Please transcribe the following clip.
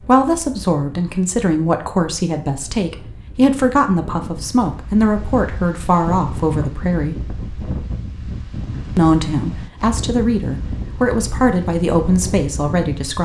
While thus absorbed in considering what course he had best take, he had forgotten the puff of smoke and the report heard far off over the prairie. Known to him, as to the reader, where it was parted by the open space already described.